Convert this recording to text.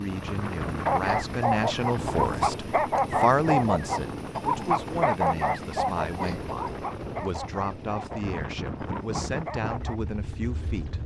region near Nebraska National Forest, Farley Munson, which was one of the names the spy went by, was dropped off the airship and was sent down to within a few feet